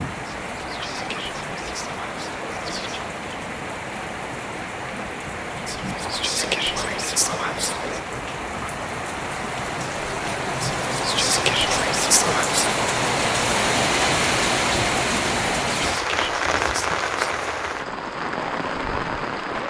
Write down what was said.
(no speech)